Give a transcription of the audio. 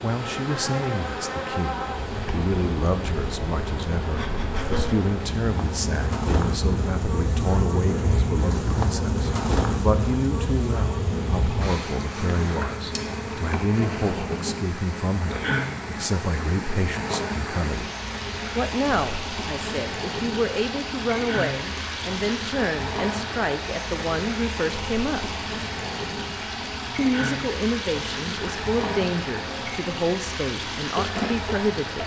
While she was saying this, the King, who really loved her as much as ever, was feeling terribly sad at being so rapidly torn away from his beloved Princess; but he knew too well how powerful the Fairy was to have any hope of escaping from her except by great patience and cunning. "What now," I said, "if you were able to run away and then turn and strike at the one who first came up?" Musical innovation is full of danger to the whole state and ought to be prohibited.